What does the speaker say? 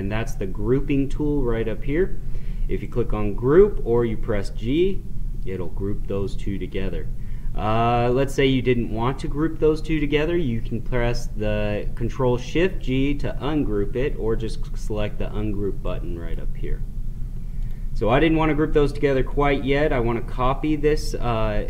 and that's the grouping tool right up here. If you click on group or you press G, it'll group those two together. Let's say you didn't want to group those two together. You can press the Control Shift G to ungroup it, or just select the ungroup button right up here. So I didn't want to group those together quite yet. I want to copy this